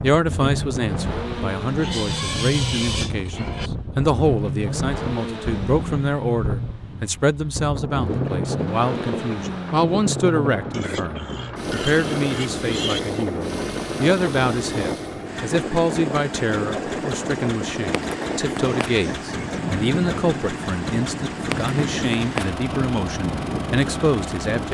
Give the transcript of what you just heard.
The artifice was answered by 100 voices raised in imprecations, and the whole of the excited multitude broke from their order and spread themselves about the place in wild confusion, while one stood erect and firm, prepared to meet his fate like a hero. The other bowed his head, as if palsied by terror or stricken with shame, tiptoed a gaze, and even the culprit for an instant forgot his shame and a deeper emotion and exposed his abject